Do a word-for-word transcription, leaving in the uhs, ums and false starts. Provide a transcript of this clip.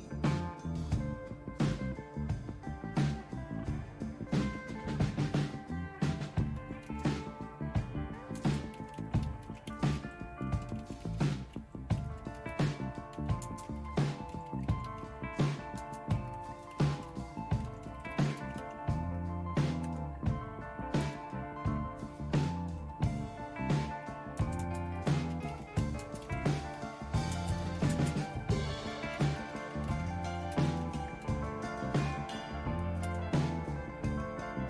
(no speech)